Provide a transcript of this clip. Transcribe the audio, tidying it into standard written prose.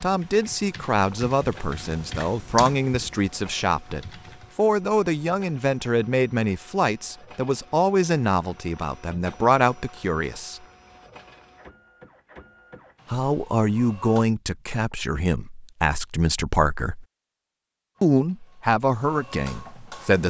Tom did see crowds of other persons, though, thronging the streets of Shopton. For though the young inventor had made many flights, there was always a novelty about them that brought out the curious. "How are you going to capture him?" asked Mr. Parker. "Soon have a hurricane," said the